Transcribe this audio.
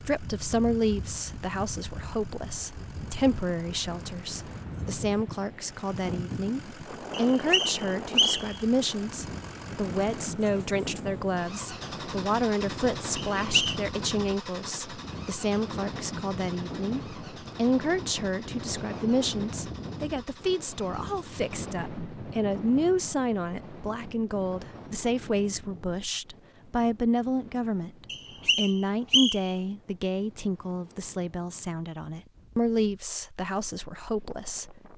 Stripped of summer leaves, the houses were hopeless, temporary shelters. The Sam Clarks called that evening and encouraged her to describe the missions. The wet snow drenched their gloves. The water underfoot splashed their itching ankles. The Sam Clarks called that evening and encouraged her to describe the missions. They got the feed store all fixed up and a new sign on it, black and gold. The Safeways were bushed by a benevolent government. And night and day, the gay tinkle of the sleigh bells sounded on it. Summer leaves, the houses were hopeless,